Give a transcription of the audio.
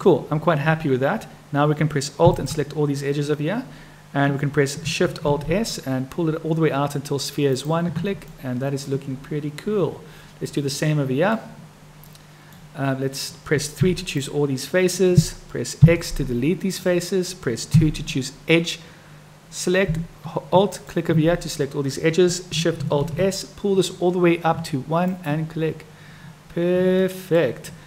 Cool, I'm quite happy with that. Now we can press Alt and select all these edges over here. And we can press Shift Alt S and pull it all the way out until sphere is 1. Click, and that is looking pretty cool. Let's do the same over here. Let's press 3 to choose all these faces. Press X to delete these faces. Press 2 to choose edge. Select Alt, click over here to select all these edges. Shift Alt S, pull this all the way up to 1 and click. Perfect.